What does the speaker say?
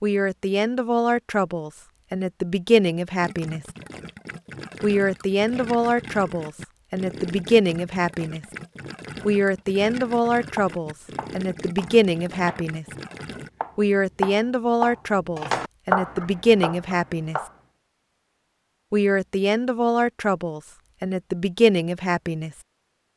We are at the end of all our troubles and at the beginning of happiness. We are at the end of all our troubles and at the beginning of happiness. We are at the end of all our troubles and at the beginning of happiness. We are at the end of all our troubles and at the beginning of happiness. We are at the end of all our troubles and at the beginning of happiness.